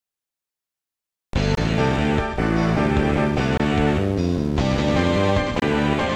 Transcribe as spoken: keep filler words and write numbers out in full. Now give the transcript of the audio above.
(no speech)